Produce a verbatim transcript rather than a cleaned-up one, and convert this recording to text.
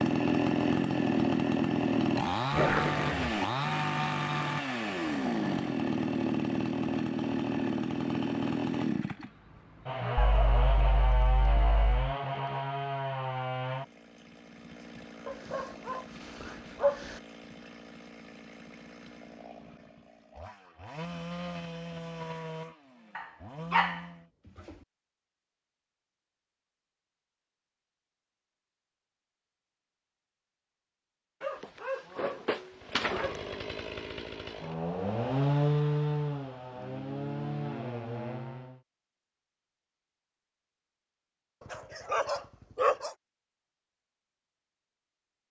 (no speech)